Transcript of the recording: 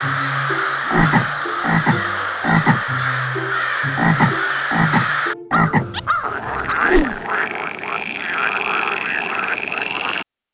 (no speech)